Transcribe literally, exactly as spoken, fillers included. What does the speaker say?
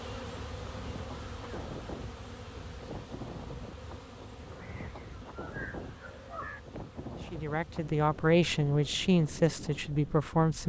She directed the operation, which she insisted should be performed